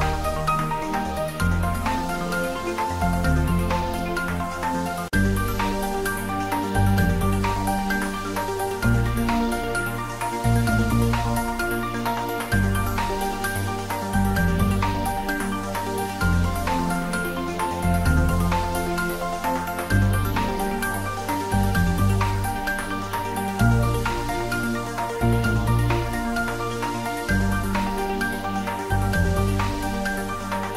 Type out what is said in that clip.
(no speech)